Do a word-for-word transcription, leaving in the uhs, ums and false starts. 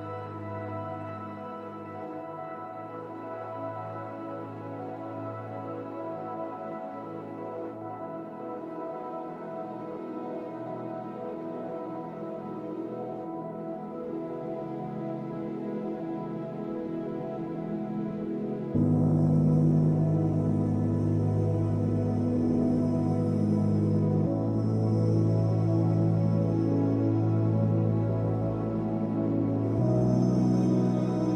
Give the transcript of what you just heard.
(no speech)